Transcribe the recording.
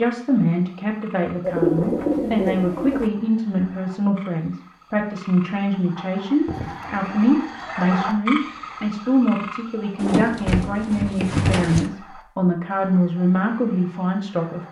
just the man to captivate the Cardinal, and they were quickly intimate personal friends, practicing transmutation, alchemy, masonry, and still more particularly conducting a great many experiments on the Cardinal's remarkably fine stock of